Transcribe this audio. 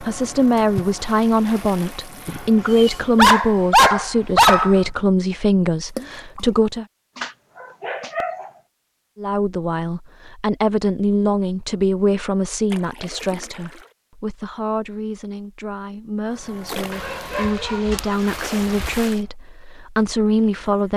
Her sister Mary was tying on her bonnet, in great clumsy bows as suited her great clumsy fingers, to go to loud the while, and evidently longing to be away from a scene that distressed her. With the hard, reasoning, dry, merciless way in which he laid down axioms of trade, and serenely followed